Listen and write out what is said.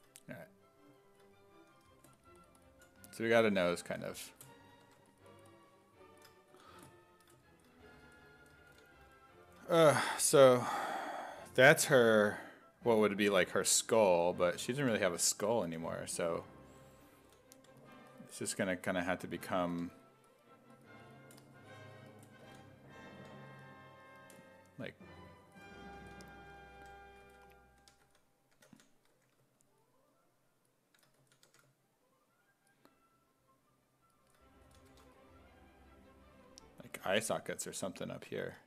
Alright. So we got a nose, kind of. So that's her, what would be like her skull, but she doesn't really have a skull anymore, so it's just gonna kind of have to become like eye sockets or something up here.